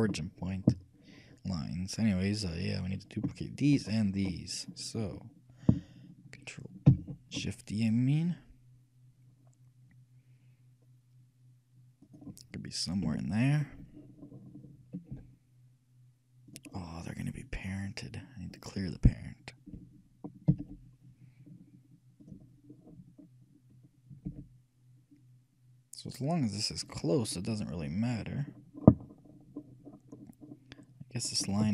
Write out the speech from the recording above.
origin point lines. Anyways, yeah, we need to duplicate these and these. So Control Shift D, I mean. Could be somewhere in there. Oh, they're going to be parented. I need to clear the parent. So as long as this is close, it doesn't really matter. I guess this line